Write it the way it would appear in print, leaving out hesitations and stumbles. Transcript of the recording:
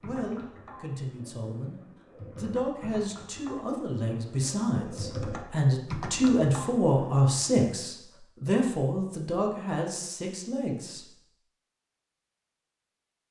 Well, continued Solomon, the dog has 2 other legs besides, and 2 and 4 are 6. Therefore, the dog has 6 legs.